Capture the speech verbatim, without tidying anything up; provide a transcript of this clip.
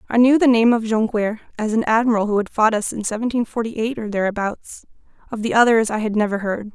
I knew the name of Jonquière as an admiral who had fought us in seventeen forty-eight or thereabouts. Of the others I had never heard.